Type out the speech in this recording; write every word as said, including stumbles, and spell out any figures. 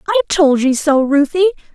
I told you so, Ruthie.